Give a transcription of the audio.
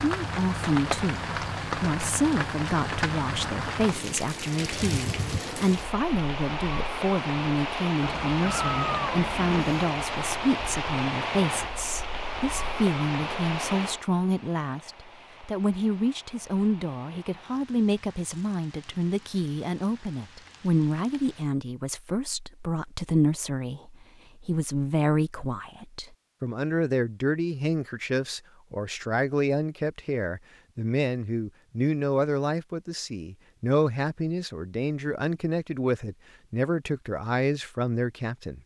I often, too, myself forgot to wash their faces after their tea, and Philo would do it for them when he came into the nursery and found the dolls with sweets upon their faces. This feeling became so strong at last that when he reached his own door he could hardly make up his mind to turn the key and open it. When Raggedy Andy was first brought to the nursery, he was very quiet. From under their dirty handkerchiefs or straggly unkept hair, the men who knew no other life but the sea, no happiness or danger unconnected with it, never took their eyes from their captain.